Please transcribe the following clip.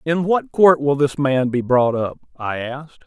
"In what court will this man be brought up?" I asked.